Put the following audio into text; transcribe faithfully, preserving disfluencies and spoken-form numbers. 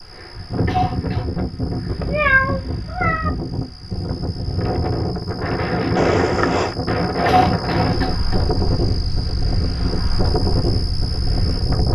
(no speech)